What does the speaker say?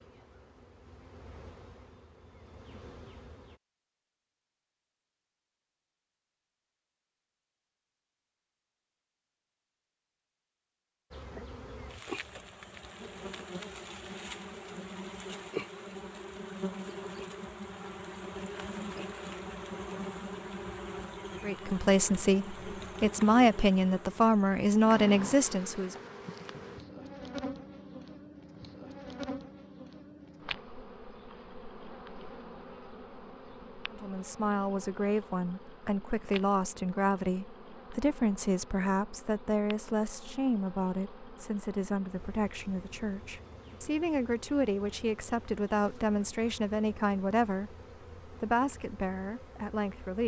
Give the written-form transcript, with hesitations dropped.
Great complacency. It's my opinion that the farmer is not in existence who's The smile was a grave one, and quickly lost in gravity. The difference is, perhaps, that there is less shame about it, since it is under the protection of the Church. Receiving a gratuity which he accepted without demonstration of any kind whatever, the basket-bearer, at length released,